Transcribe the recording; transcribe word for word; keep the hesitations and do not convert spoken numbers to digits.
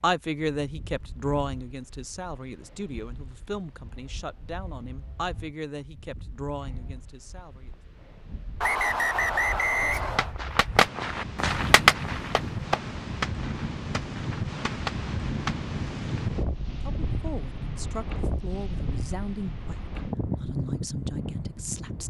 I figure that he kept drawing against his salary at the studio until the film company shut down on him. I figure that he kept drawing against his salary. Toppled forward and struck the floor with a resounding whack, not unlike some gigantic slapstick.